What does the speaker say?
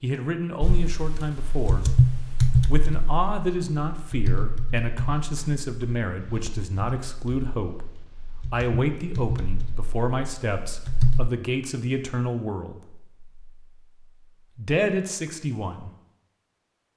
he had written only a short time before, "With an awe that is not fear, and a consciousness of demerit which does not exclude hope, I await the opening, before my steps, of the gates of the eternal world." Dead at 61.